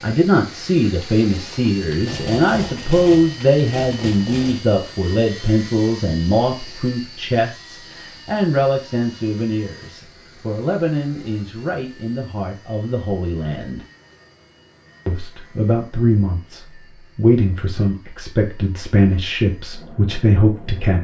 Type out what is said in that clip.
I did not see the famous tears, and I suppose they had been used up for lead pencils and moth-proof chests and relics and souvenirs, for Lebanon is right in the heart of the Holy Land. About 3 months, waiting for some expected Spanish ships which they hoped to catch.